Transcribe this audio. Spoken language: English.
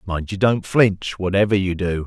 Mind you don't flinch, whatever you do.